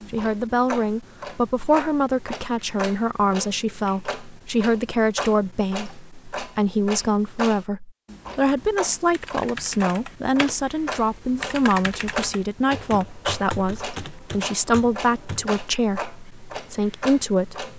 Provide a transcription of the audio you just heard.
She heard the bell ring, but before her mother could catch her in her arms as she fell, she heard the carriage door bang, and he was gone forever. There had been a slight fall of snow, then a sudden drop in the thermometer preceded nightfall, that was, and she stumbled back to her chair, sank into it,